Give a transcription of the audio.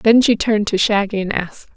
Then she turned to Shaggy and asked,